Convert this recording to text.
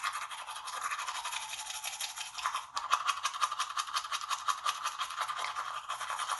(no speech)